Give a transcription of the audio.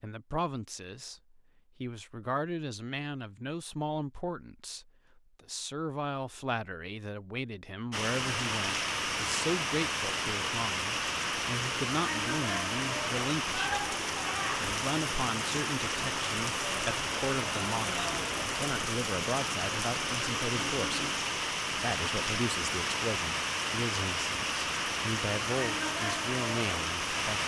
In the provinces, he was regarded as a man of no small importance. The servile flattery that awaited him wherever he went was so grateful to his mind, and he could not willingly relinquish it. To run upon certain detection at the court of the monarch cannot deliver a broadside without concentrated force. That is what produces the explosion. It is innocence. He divulged his real name,